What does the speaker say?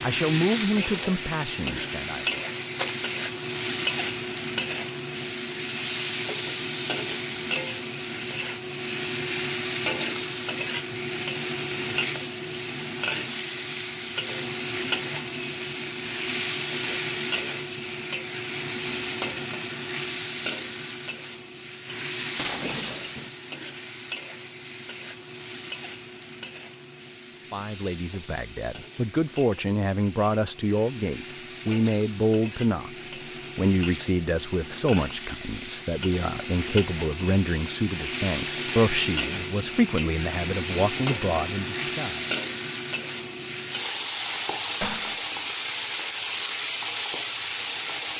I shall move him to compassion, said I. Ladies of Baghdad, but good fortune having brought us to your gate, we made bold to knock, when you received us with so much kindness that we are incapable of rendering suitable thanks. Khurshid was frequently in the habit of walking abroad in disguise.